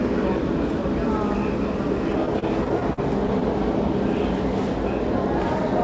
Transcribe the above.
(no speech)